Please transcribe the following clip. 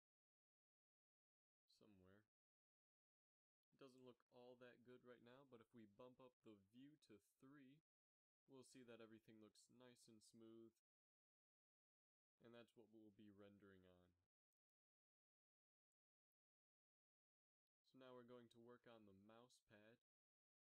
somewhere. It doesn't look all that good right now, but if we bump up the view to 3, we'll see that everything looks nice and smooth. And that's what we'll be rendering on. So now we're going to work on the mouse pad.